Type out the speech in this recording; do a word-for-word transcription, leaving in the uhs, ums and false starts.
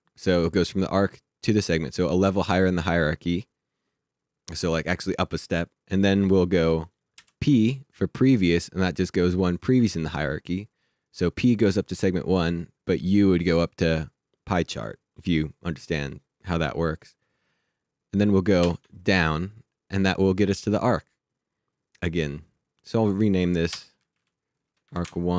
So it goes from the arc to the segment. So a level higher in the hierarchy. So like actually up a step. And then we'll go P for previous, and that just goes one previous in the hierarchy. So P goes up to segment one, but U would go up to pie chart, if you understand how that works. And then we'll go down, and that will get us to the arc again. So I'll rename this arc one.